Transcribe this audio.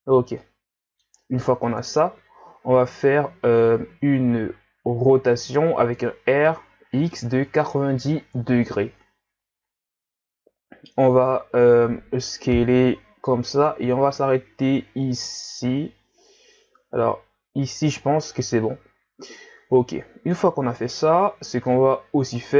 Ok. Une fois qu'on a ça, on va faire une rotation avec un RX de 90 degrés. On va scaler comme ça et on va s'arrêter ici. Alors ici je pense que c'est bon. Ok, une fois qu'on a fait ça, c'est qu'on va aussi faire